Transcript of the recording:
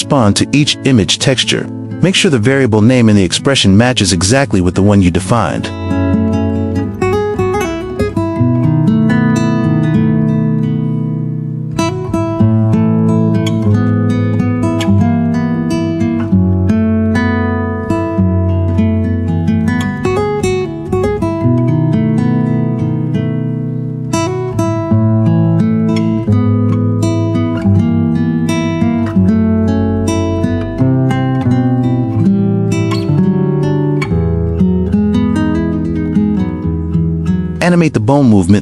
correspond to each image texture. Make sure the variable name in the expression matches exactly with the one you defined. Animate the bone movement